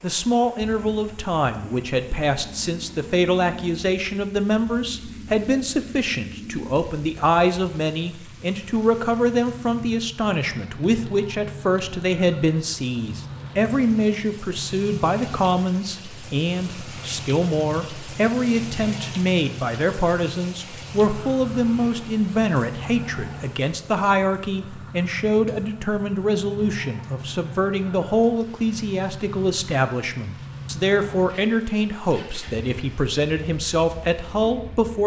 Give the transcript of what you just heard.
The small interval of time which had passed since the fatal accusation of the members, had been sufficient to open the eyes of many, and to recover them from the astonishment with which at first they had been seized. Every measure pursued by the Commons, and, still more, every attempt made by their partisans, were full of the most inveterate hatred against the hierarchy, and showed a determined resolution of subverting the whole ecclesiastical establishment. Therefore entertained hopes that if he presented himself at Hull before